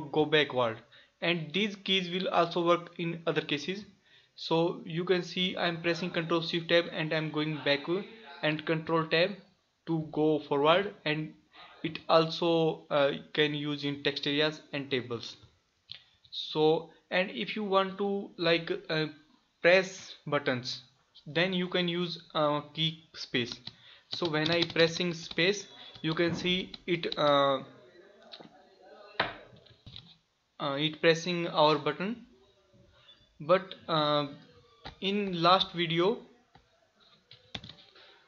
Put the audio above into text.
go backward, and these keys will also work in other cases. So you can see I'm pressing Ctrl Shift Tab and I'm going backward, and Ctrl Tab to go forward, and it also can use in text areas and tables. So, and if you want to like press buttons, then you can use key space. So when I pressing space, you can see it pressing our button. But in last video